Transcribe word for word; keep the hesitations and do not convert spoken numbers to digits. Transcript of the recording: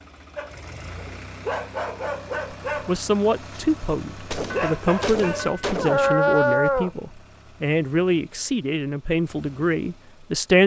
was somewhat too potent for the comfort and self-possession of ordinary people, and really exceeded, in a painful degree, the standard